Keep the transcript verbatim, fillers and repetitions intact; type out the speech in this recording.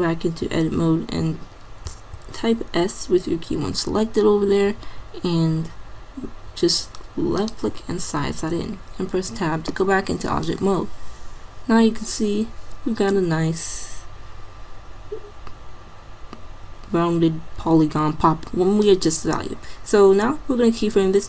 back into edit mode and type S with your key one selected over there, and just left click and size that in, and press tab to go back into object mode. Now you can see we've got a nice rounded polygon pop when we adjust the value. So now we're going to keyframe this